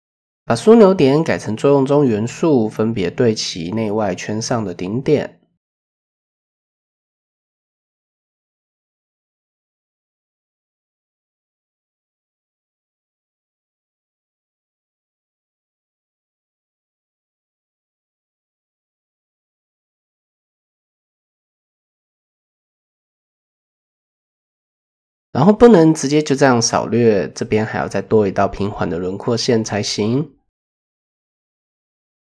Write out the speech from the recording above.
把枢纽点改成作用中元素，分别对齐内外圈上的顶点。然后不能直接就这样扫略，这边还要再多一道平缓的轮廓线才行。